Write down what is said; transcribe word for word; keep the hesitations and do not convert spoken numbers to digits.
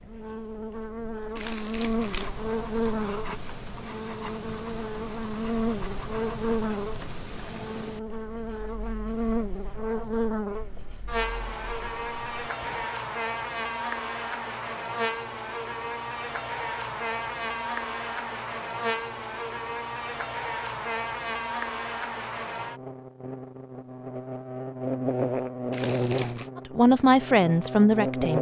One of my friends from the Rectangle